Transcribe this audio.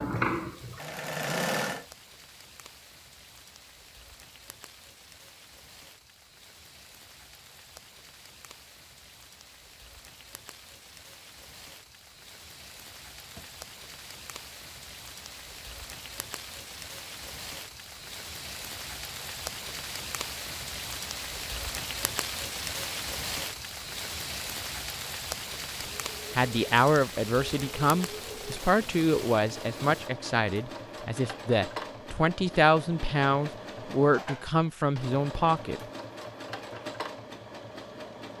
Had the hour of adversity come, Passepartout was as much excited as if the 20,000 pounds were to come from his own pocket.